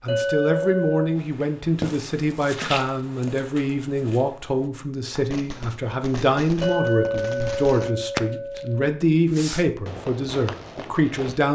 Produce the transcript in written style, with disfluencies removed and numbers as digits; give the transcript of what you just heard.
And still every morning he went into the city by tram, and every evening walked home from the city after having dined moderately in George's Street and read the evening paper for dessert. Creatures down